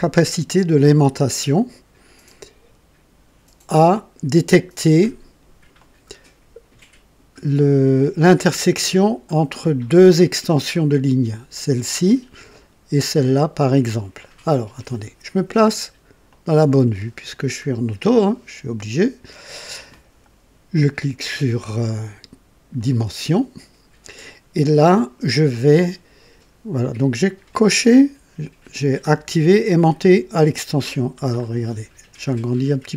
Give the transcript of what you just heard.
capacité de l'aimantation à détecter l'intersection entre deux extensions de ligne, celle-ci et celle-là par exemple. Alors, attendez, je me place dans la bonne vue, puisque je suis en auto, hein, je suis obligé. Je clique sur Dimension, et là, je vais... Voilà, donc j'ai coché, j'ai activé aimanté à l'extension. Alors, regardez, j'agrandis un petit peu.